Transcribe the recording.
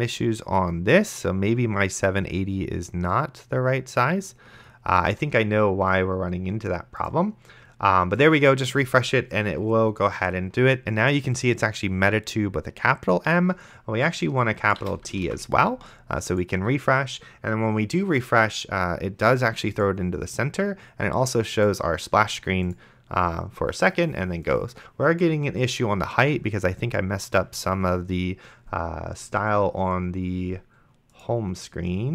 issues on this, so maybe my 780 is not the right size. I think I know why we're running into that problem. But there we go, just refresh it and it will go ahead and do it. And now you can see it's actually MetaTube with a capital M. We actually want a capital T as well, so we can refresh. And then when we do refresh, it does actually throw it into the center, and it also shows our splash screen for a second and then goes. We're getting an issue on the height because I think I messed up some of the style on the home screen.